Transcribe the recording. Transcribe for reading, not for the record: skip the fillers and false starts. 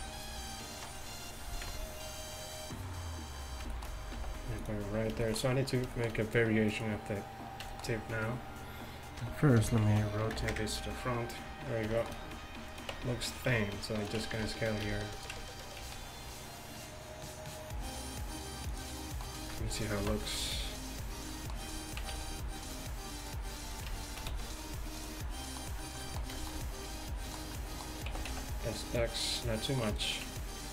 Right there, so I need to make a variation of the tip now. First, let me rotate this to the front. There you go. Looks thin, so I'm just gonna scale here. Let me see how it looks. SX, not too much.